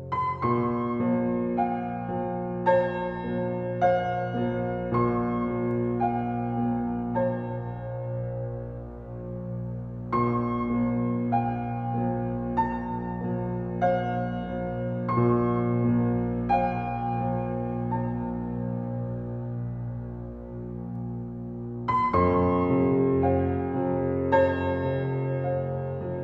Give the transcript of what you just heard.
(no speech)